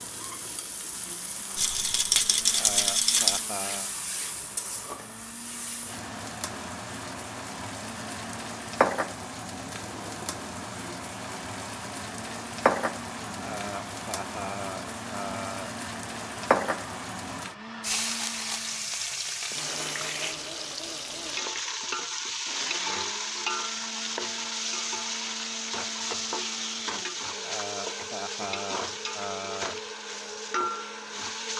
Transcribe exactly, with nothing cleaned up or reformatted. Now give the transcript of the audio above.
Uh, uh, uh. Uh, uh, uh.